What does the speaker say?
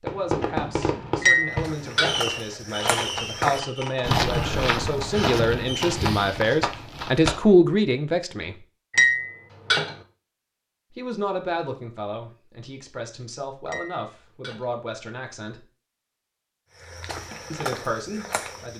There was perhaps a certain element of recklessness in my visit to the house of a man who had shown so singular an interest in my affairs, and his cool greeting vexed me. He was not a bad-looking fellow, and he expressed himself well enough with a broad Western accent. He's a good person, I did